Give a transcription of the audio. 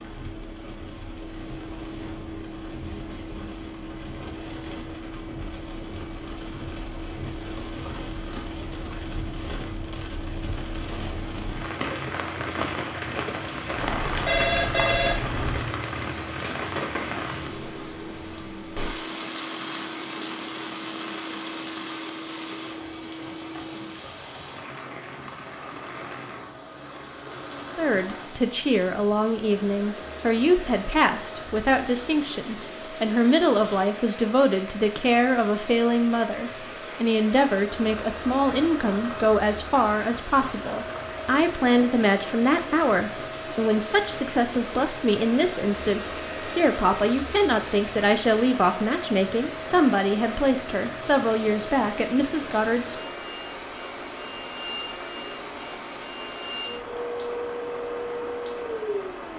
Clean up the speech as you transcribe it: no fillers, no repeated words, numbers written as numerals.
To cheer a long evening. Her youth had passed without distinction, and her middle of life was devoted to the care of a failing mother, in the endeavor to make a small income go as far as possible. I planned the match from that hour, and when such success has blessed me in this instance, dear Papa, you cannot think that I shall leave off matchmaking. Somebody had placed her several years back at Mrs. Goddard's.